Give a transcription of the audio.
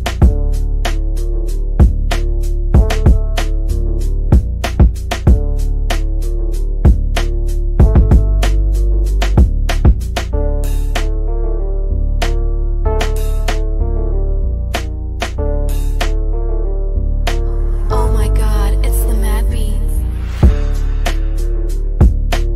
(no speech)